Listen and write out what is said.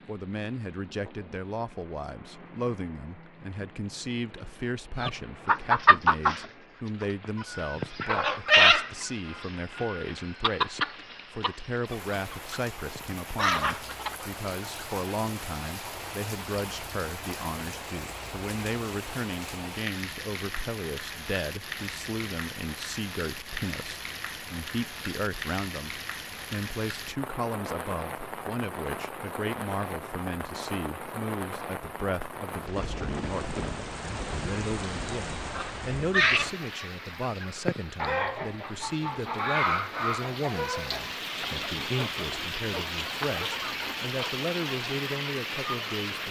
For the men had rejected their lawful wives, loathing them, and had conceived a fierce passion for captive maids, whom they themselves brought across the sea from their forays in Thrace. For the terrible wrath of Cyprus came upon them, because for a long time they had grudged her the honors due. For when they were returning from the games over Peleus dead, he slew them in sea-girt Pinus, and heaped the earth round them, and placed 2 columns above, one of which, a great marvel for men to see, moves at the breath of the blustering northwind. He read it over again, and noted the signature at the bottom a second time, that he perceived that the writing was in a woman's hand, that the ink was comparatively fresh, and that the letter was dated only a couple of days